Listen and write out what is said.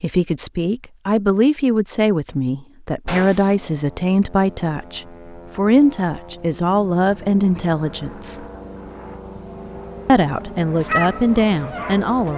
If he could speak, I believe he would say with me that paradise is attained by touch, for in touch is all love and intelligence. I got out and looked up and down and all around.